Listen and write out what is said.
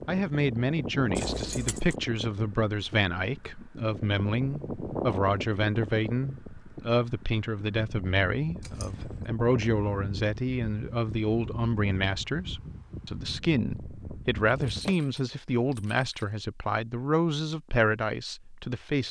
I have made many journeys to see the pictures of the brothers Van Eyck, of Memling, of Roger van der Weyden, of the painter of the Death of Mary, of Ambrogio Lorenzetti, and of the old Umbrian masters. To the skin, it rather seems as if the old master has applied the roses of paradise to the face